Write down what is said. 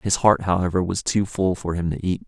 His heart, however, was too full for him to eat.